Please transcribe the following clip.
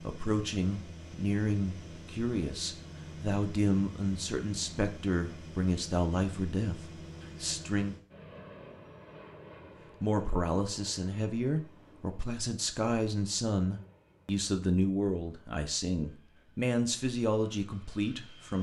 approaching, nearing, curious, thou dim, uncertain spectre, bringest thou life or death? Strength, more paralysis and heavier, or placid skies and sun? Use of the new world, I sing. Man's physiology complete, from